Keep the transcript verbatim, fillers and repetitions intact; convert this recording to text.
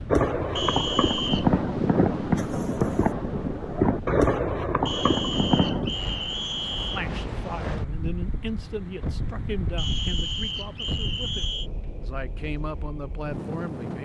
Flashed fire, and in an instant he had struck him down, and the Greek officer with him. As I came up on the platform, the